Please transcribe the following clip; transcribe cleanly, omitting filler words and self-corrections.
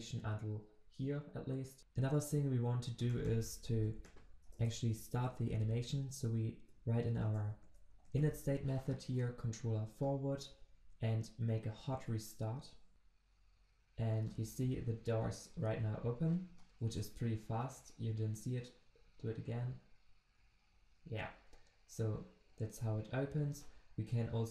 until here at least. Another thing we want to do is to actually start the animation. So we write in our init state method here, controller forward, and make a hot restart. And you see the doors right now open, which is pretty fast. You didn't see it. Do it again. Yeah. So that's how it opens. We can also